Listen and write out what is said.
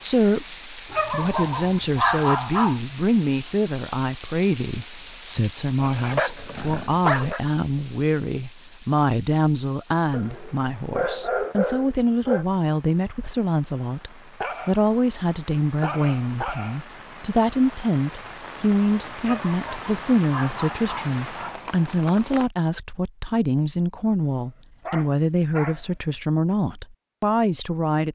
Sir, what adventure so it be, bring me thither, I pray thee, said Sir Marhaus, for I am weary, my damsel and my horse. And so within a little while they met with Sir Launcelot, that always had Dame Bragwaine with him, to that intent he weened to have met the sooner with Sir Tristram. And Sir Launcelot asked what tidings in Cornwall, and whether they heard of Sir Tristram or not. Advised to ride